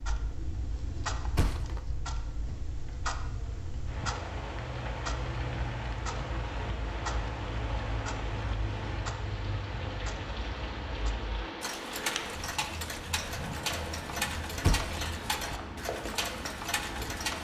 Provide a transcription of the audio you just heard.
(no speech)